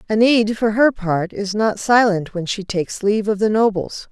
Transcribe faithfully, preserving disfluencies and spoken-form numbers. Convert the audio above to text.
Enide, for her part, is not silent when she takes leave of the nobles.